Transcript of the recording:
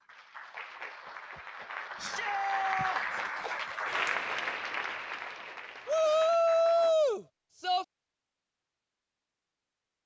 Woo! So